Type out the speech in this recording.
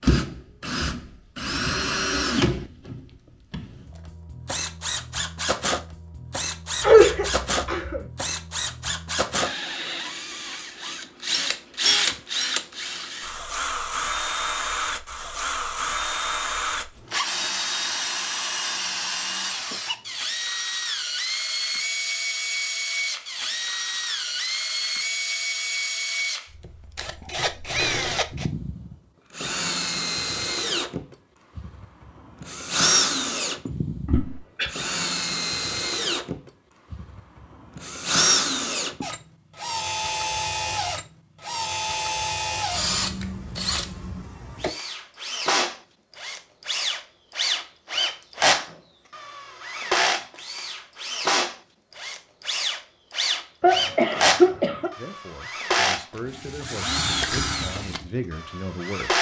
Therefore, giving spurs to their horses to push on with vigor to know the worst.